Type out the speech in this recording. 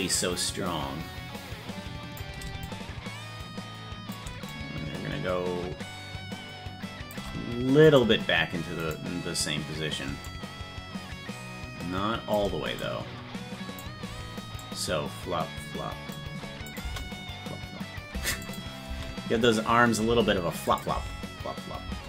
so strong. And they're gonna go a little bit back into the same position. Not all the way, though. So, flop, flop. Flop, flop. Give those arms a little bit of a flop, flop. Flop, flop.